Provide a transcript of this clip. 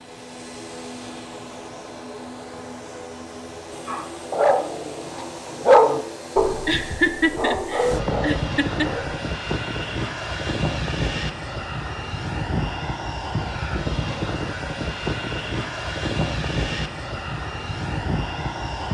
(no speech)